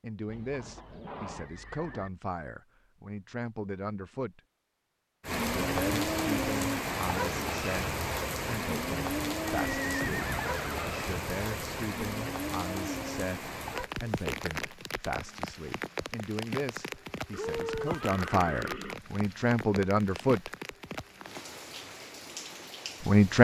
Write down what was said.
In doing this, he set his coat on fire when he trampled it underfoot. Then, Hans said, and Bacon fast asleep. He stood there sweeping, Hans said, and Bacon fast asleep. In doing this, he set his coat on fire when he trampled it underfoot.